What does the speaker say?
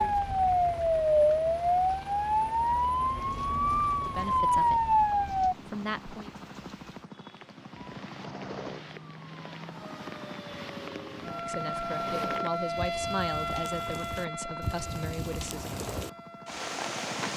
The benefits of it. From that point. Seneff corrected, while his wife smiled as at the recurrence of a customary witticism.